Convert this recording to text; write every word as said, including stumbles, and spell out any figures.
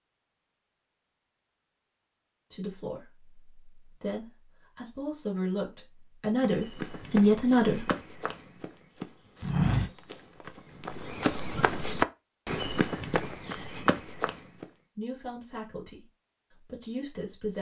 to the floor. Then, as Bolsover looked, another and yet another. Newfound faculty, but Eustace possessed